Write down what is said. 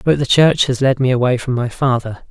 But the church has led me away from my Father,